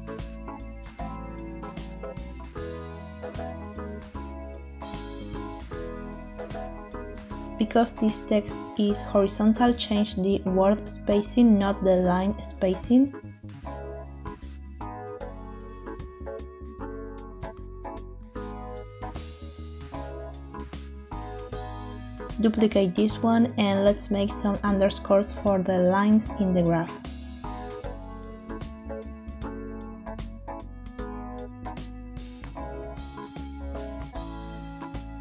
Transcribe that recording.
Because this text is horizontal, change the word spacing, not the line spacing. Duplicate this one and let's make some underscores for the lines in the graph.